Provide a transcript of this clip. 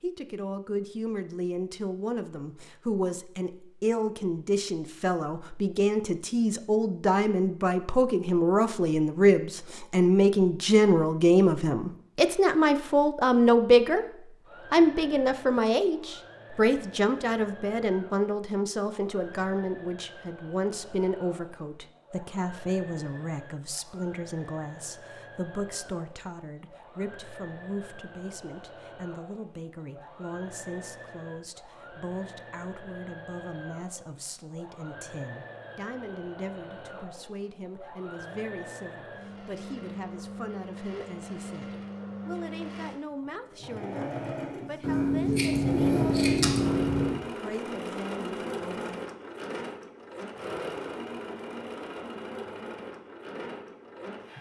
He took it all good-humoredly until one of them, who was an ill-conditioned fellow, began to tease old Diamond by poking him roughly in the ribs and making general game of him. "It's not my fault I'm no bigger. I'm big enough for my age." Braith jumped out of bed and bundled himself into a garment which had once been an overcoat. The cafe was a wreck of splinters and glass. The bookstore tottered, ripped from roof to basement, and the little bakery, long since closed, bulged outward above a mass of slate and tin. Diamond endeavored to persuade him and was very civil, but he would have his fun out of him as he said, "Well, it ain't got no mouth, sure enough. But how then does it eat?" Braith examined it for a moment.